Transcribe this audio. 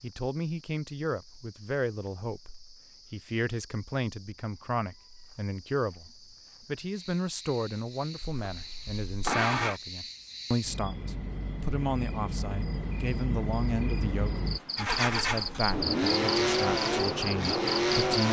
He told me he came to Europe with very little hope. He feared his complaint had become chronic and incurable, but he has been restored in a wonderful manner and is in sound health again. He stopped, put him on the offside, gave him the long end of the yoke, and tied his head back with the halter strap to the chain, 15